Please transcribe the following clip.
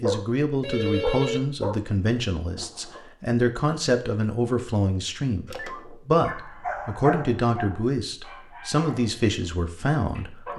is agreeable to the repulsions of the conventionalists and their concept of an overflowing stream. But, according to Dr. Buist, some of these fishes were found